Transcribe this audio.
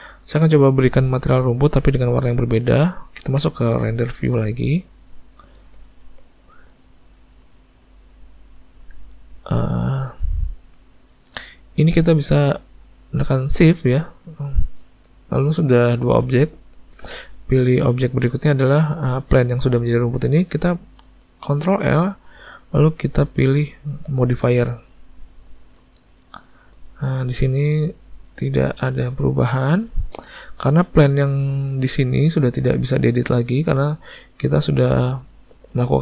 Saya akan coba berikan material rumput tapi dengan warna yang berbeda. Kita masuk ke render view lagi. Ini kita bisa menekan shift ya. Lalu sudah 2 objek. Pilih objek berikutnya adalah plane yang sudah menjadi rumput ini. Kita Ctrl L, lalu kita pilih modifier. Di sini tidak ada perubahan karena plane yang di sini sudah tidak bisa diedit lagi karena kita sudah melakukan